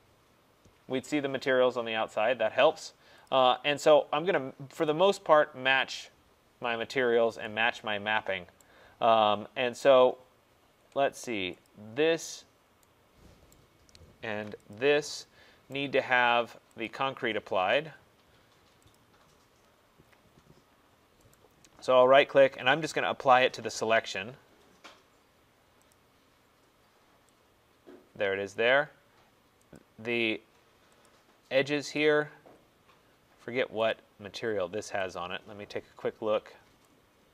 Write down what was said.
we'd see the materials on the outside. That helps. And so I'm going to, for the most part, match my materials and match my mapping. And so let's see, this and this need to have the concrete applied. So I'll right click and I'm just going to apply it to the selection. There it is there. The edges here, forget what material this has on it. Let me take a quick look.